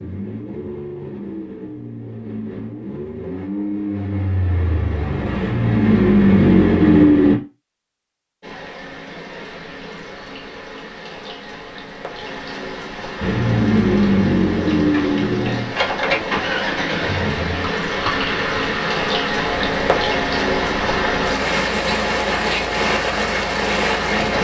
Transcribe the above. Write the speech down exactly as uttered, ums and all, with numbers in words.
(no speech)